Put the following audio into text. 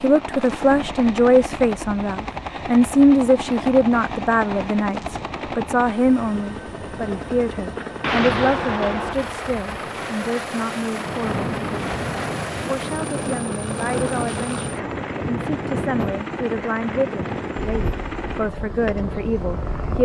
He looked with a flushed and joyous face on Ralph, and seemed as if she heeded not the battle of the knights, but saw him only. But he feared her, and his love for her, and stood still, and durst not move forward. For shall this young man bide at all adventure, and seek to somewhere through the blind woodland, lady, both for good and for evil,